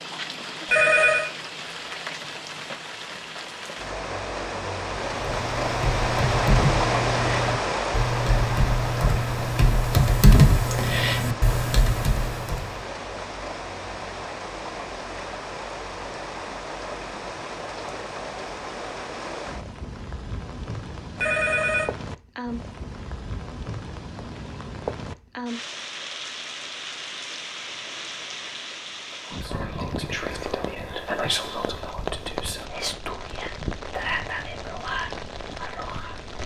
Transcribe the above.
I shall not allow him to do so. Estudia, trata de probar, arroja.